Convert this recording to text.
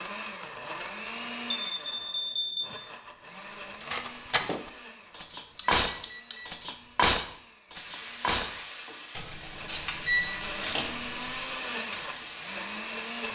(no speech)